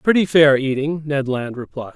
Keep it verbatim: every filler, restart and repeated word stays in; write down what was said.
Pretty fair eating, Ned Land replied.